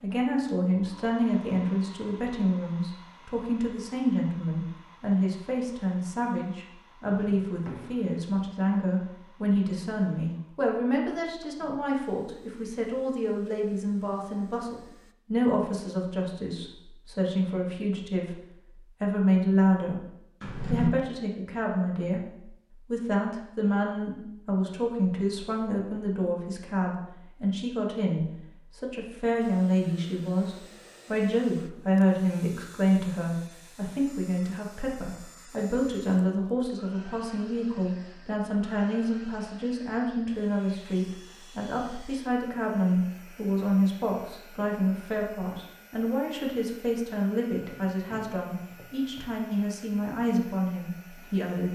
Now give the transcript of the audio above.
Again I saw him standing at the entrance to the betting rooms, talking to the same gentleman, and his face turned savage, I believe with fear as much as anger, when he discerned me. Well, remember that it is not my fault if we set all the old ladies in Bath in a bustle. No officers of justice, searching for a fugitive, ever made a louder. You had better take a cab, my dear. With that, the man I was talking to swung open the door of his cab, and she got in. Such a fair young lady she was. By Jove, I heard him exclaim to her, I think we're going to have pepper. I bolted under the horses of a passing vehicle, down some turnings and passages, out into another street, and up beside the cabman, who was on his box, driving a fair part. And why should his face turn livid, as it has done, each time he has seen my eyes upon him? He added,